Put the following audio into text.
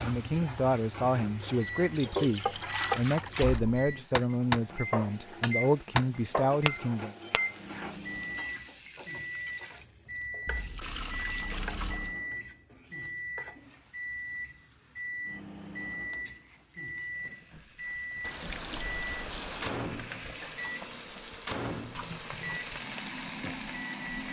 When the king's daughter saw him, she was greatly pleased, and next day the marriage ceremony was performed, and the old king bestowed his kingdom.